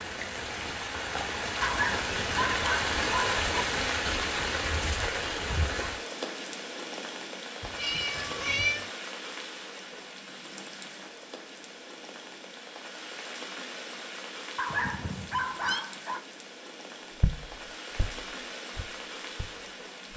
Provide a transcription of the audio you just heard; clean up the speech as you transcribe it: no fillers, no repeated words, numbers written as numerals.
(no speech)